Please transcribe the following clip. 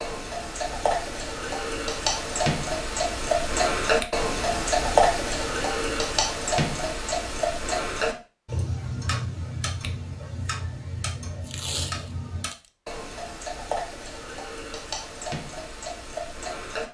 (no speech)